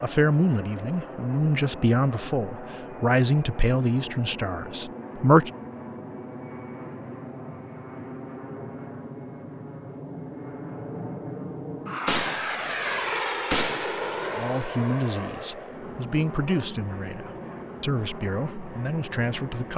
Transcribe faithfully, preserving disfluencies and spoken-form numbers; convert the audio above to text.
A fair moonlit evening, a moon just beyond the full, rising to pale the eastern stars. Mercury all human disease was being produced in Nareda Service Bureau, and then was transferred to the